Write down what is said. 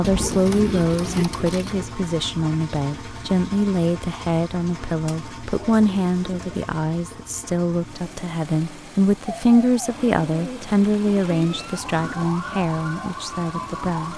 Father slowly rose and quitted his position on the bed, gently laid the head on the pillow, put one hand over the eyes that still looked up to heaven, and with the fingers of the other tenderly arranged the straggling hair on each side of the brow.